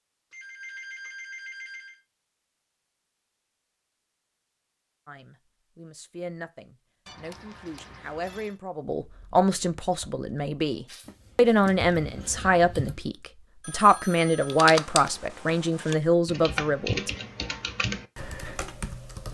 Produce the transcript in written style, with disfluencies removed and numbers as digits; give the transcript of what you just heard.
We must fear nothing. No conclusion, however improbable, almost impossible it may be. Situated on an eminence high up in the peak, the top commanded a wide prospect ranging from the hills above the rivulet